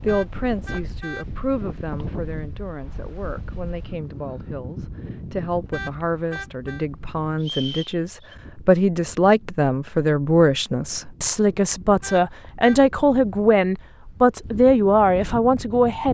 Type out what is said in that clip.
The old prince used to approve of them for their endurance at work when they came to Bald Hills to help with the harvest or to dig ponds and ditches, but he disliked them for their boorishness. Slick as butter, and I call her Gwen. But there you are. If I want to go ahead